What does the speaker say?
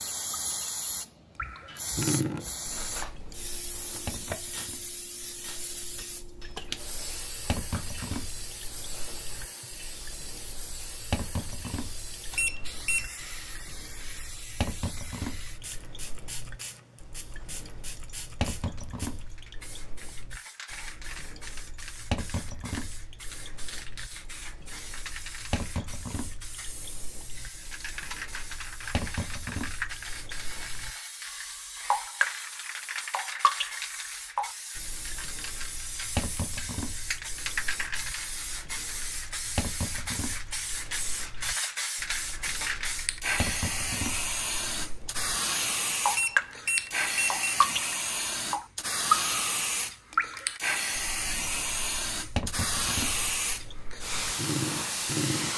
(no speech)